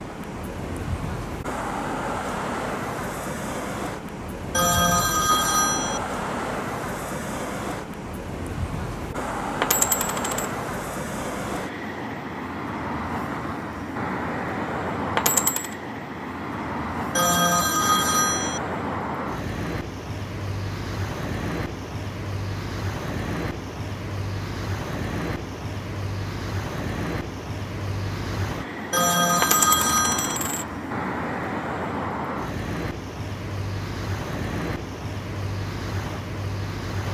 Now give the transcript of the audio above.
(no speech)